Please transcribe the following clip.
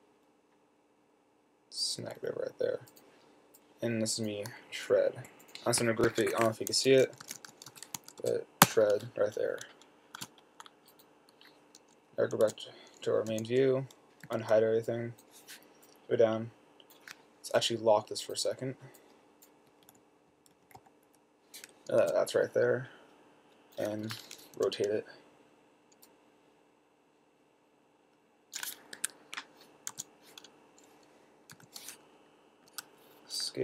snag that right there. And this is me shred. I'm just going to group it, I don't know if you can see it, but shred right there. Now go back to our main view, unhide everything, go down. Let's actually lock this for a second. That's right there, and rotate it.